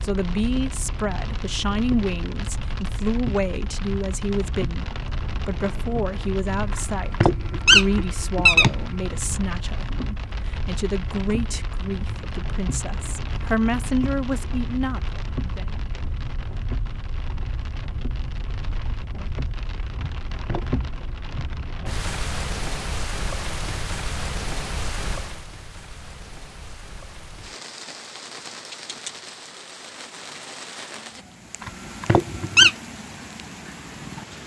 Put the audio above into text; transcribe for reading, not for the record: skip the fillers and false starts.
So the bee spread with shining wings and flew away to do as he was bidden. But before he was out of sight, the greedy swallow made a snatch at him, and to the great grief of the princess, her messenger was eaten up.